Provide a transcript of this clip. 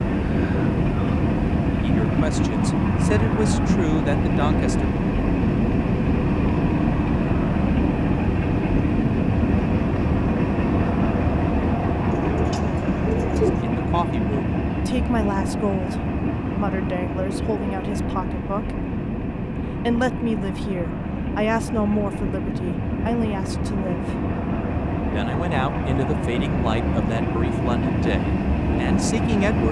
Eager Questions said it was true that the Doncaster in the coffee room. Take my last gold, muttered Danglars, holding out his pocketbook, and let me live here. I ask no more for liberty. I only ask to live. Then I went out into the fading light of that brief London day, and seeking Edward,